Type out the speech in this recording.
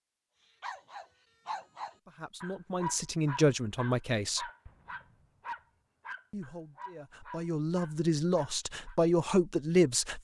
Perhaps not mind sitting in judgment on my case. You hold dear by your love that is lost, by your hope that lives.